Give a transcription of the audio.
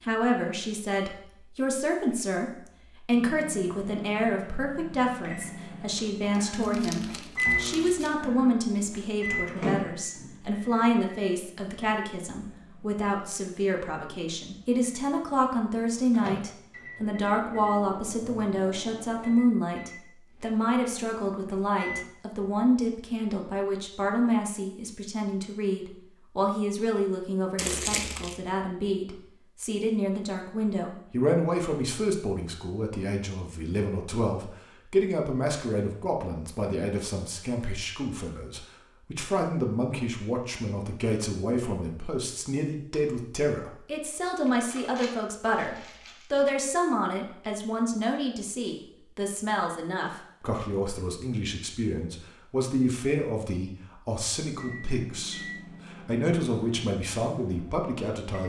However, she said, "Your servant, sir," and curtsied with an air of perfect deference as she advanced toward him. She was not the woman to misbehave toward her betters and fly in the face of the catechism without severe provocation. It is 10 o'clock on Thursday night, and the dark wall opposite the window shuts out the moonlight that might have struggled with the light of the one dip candle by which Bartle Massey is pretending to read, while he is really looking over his spectacles at Adam Bede, seated near the dark window. He ran away from his first boarding school at the age of 11 or 12, getting up a masquerade of goblins by the aid of some scampish schoolfellows, which frightened the monkish watchmen of the gates away from their posts, nearly dead with terror. It's seldom I see other folks' butter, though there's some on it as one's no need to see. The smell's enough. Cagliostro's English experience was the affair of the arsenical pigs, a notice of which may be found in the public advertisement